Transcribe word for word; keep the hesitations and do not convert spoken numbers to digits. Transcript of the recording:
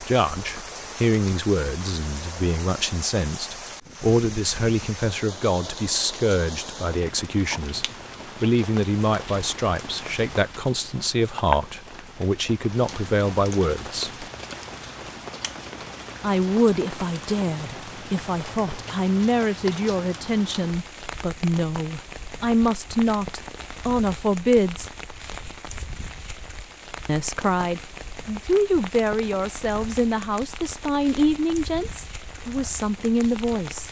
judge, hearing these words and being much incensed, ordered this holy confessor of God to be scourged by the executioners, believing that he might by stripes shake that constancy of heart on which he could not prevail by words. I would if I dared, if I thought I merited your attention, but no, I must not. Honor forbids. Nurse cried, Do you bury yourselves in the house this fine evening, gents? There was something in the voice,